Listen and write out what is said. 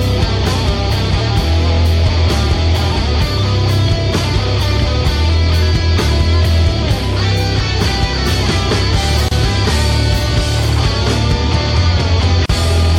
(no speech)